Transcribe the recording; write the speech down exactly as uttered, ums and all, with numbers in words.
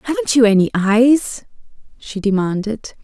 "Haven't you any eyes?" she demanded.